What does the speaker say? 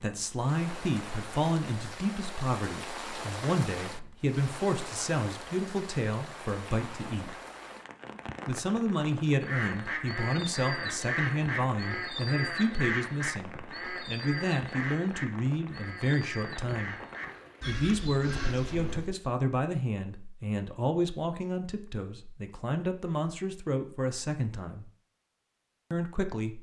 That sly thief had fallen into deepest poverty, and one day he had been forced to sell his beautiful tail for a bite to eat. With some of the money he had earned, he bought himself a second-hand volume that had a few pages missing, and with that he learned to read in a very short time. With these words, Pinocchio took his father by the hand, and, always walking on tiptoes, they climbed up the monster's throat for a second time. He turned quickly